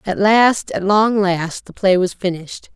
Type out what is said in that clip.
At long last, the play was finished.